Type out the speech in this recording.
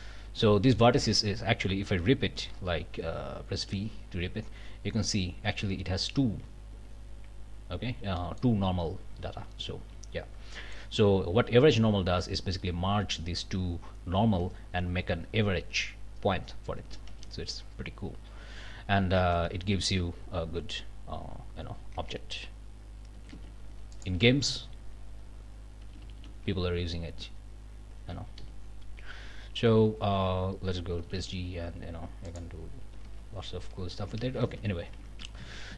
So this vertices is actually, if I rip it, like press V to rip it, you can see actually it has two normal data. So yeah, so what average normal does is basically merge these two normal and make an average point for it. So it's pretty cool, and it gives you a good object. In games people are using it, so let's go to PSG, and you can do lots of cool stuff with it. Okay, anyway,